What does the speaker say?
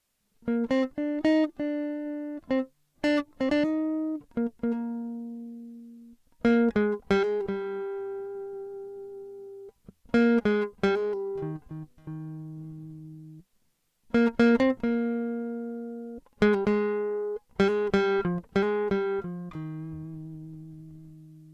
(no speech)